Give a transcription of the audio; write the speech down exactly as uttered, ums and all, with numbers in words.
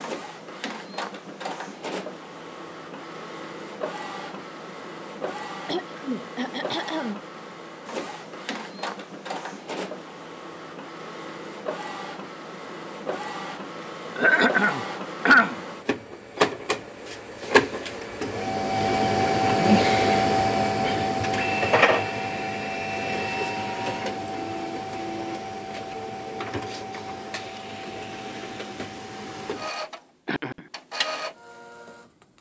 (no speech)